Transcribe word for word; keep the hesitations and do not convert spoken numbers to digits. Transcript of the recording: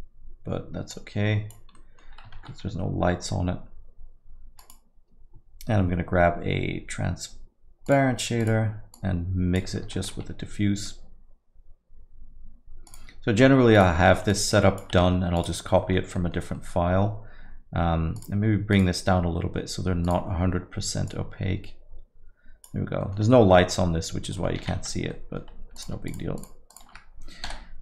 but that's okay because there's no lights on it. And I'm going to grab a transparent shader and mix it just with the diffuse. So generally I have this setup done and I'll just copy it from a different file. Um, and maybe bring this down a little bit so they're not one hundred percent opaque. There we go. There's no lights on this, which is why you can't see it, but it's no big deal.